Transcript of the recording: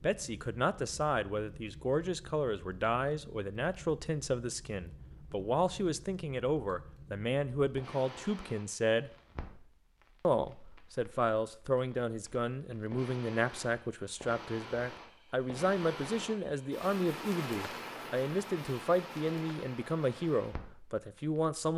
Betsy could not decide whether these gorgeous colors were dyes or the natural tints of the skin, but while she was thinking it over, the man who had been called Toobkin said, "Oh," said Files, throwing down his gun and removing the knapsack which was strapped to his back. "I resigned my position as the army of Urdu. I enlisted to fight the enemy and become a hero, but if you want someone